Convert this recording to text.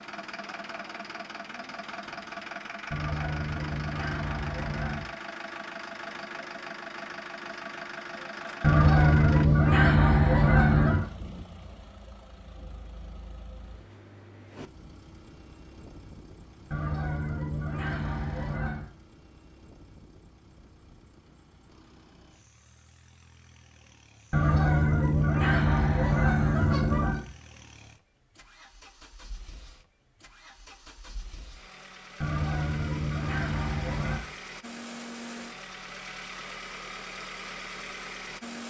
(no speech)